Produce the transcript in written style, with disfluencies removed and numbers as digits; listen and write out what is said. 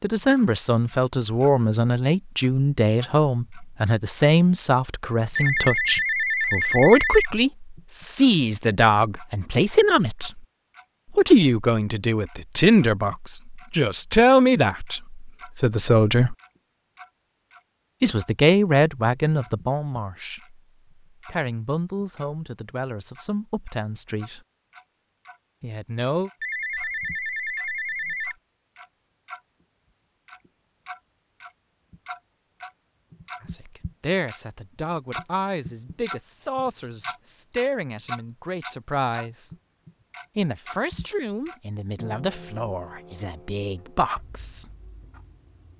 The December sun felt as warm as on a late June day at home, and had the same soft caressing touch. "Go forward quickly, seize the dog, and place him on it." "What are you going to do with the tinder box? Just tell me that," said the soldier. It was the gay red wagon of the Bon Marche, carrying bundles home to the dwellers of some uptown street. He had no There sat the dog with eyes as big as saucers, staring at him in great surprise. "In the first room, in the middle of the floor, is a big box."